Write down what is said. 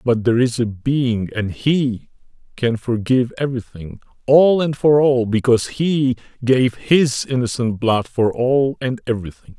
but there is a being, and he can forgive everything, all and for all, because he gave his innocent blood for all and everything.